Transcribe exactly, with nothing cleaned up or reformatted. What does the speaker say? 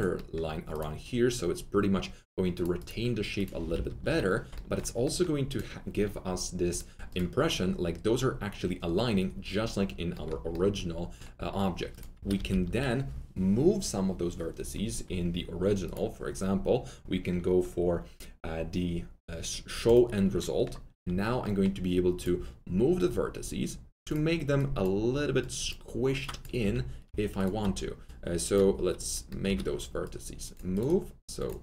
line around here, so it's pretty much going to retain the shape a little bit better, but it's also going to give us this impression like those are actually aligning just like in our original uh, object. We can then move some of those vertices in the original. For example, we can go for uh, the uh, show end result. Now I'm going to be able to move the vertices to make them a little bit squished in if I want to. Uh, so let's make those vertices move. So